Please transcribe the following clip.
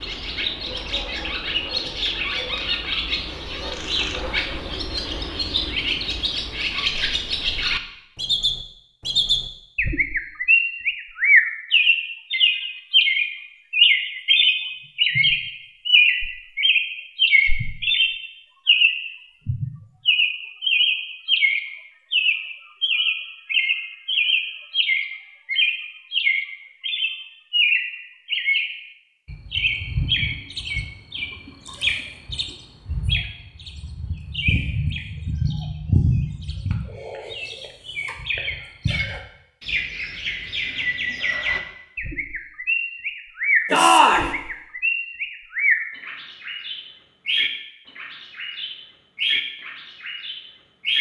(no speech)